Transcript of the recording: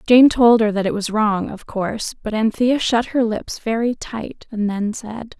Jane told her that it was wrong, of course, but Anthea shut her lips very tight and then said,